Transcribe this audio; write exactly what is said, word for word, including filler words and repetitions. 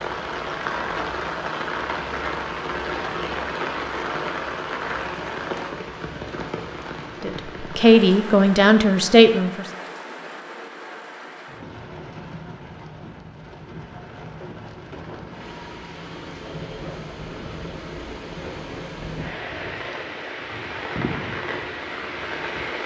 Katie, going down to her stateroom for